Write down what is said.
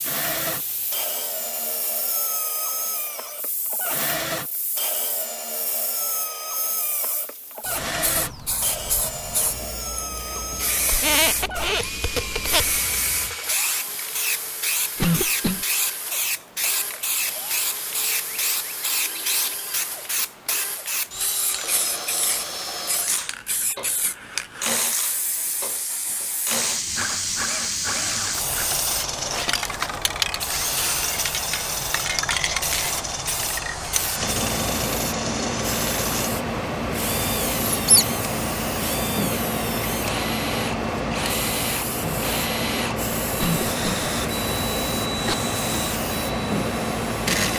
(no speech)